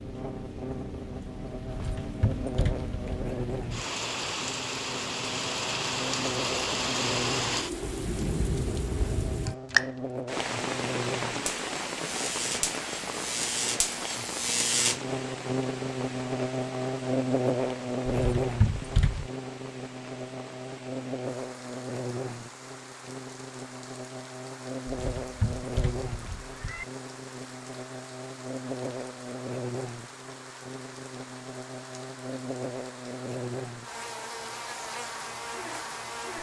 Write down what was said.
(no speech)